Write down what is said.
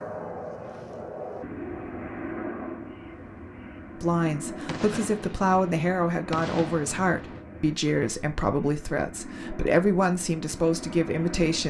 Blinds. Looks as if the plow and the harrow had gone over his heart. Be jeers and probably threats, but everyone seemed disposed to give imitation